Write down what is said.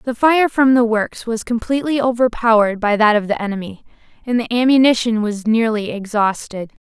The fire from the works was completely overpowered by that of the enemy, and the ammunition was nearly exhausted.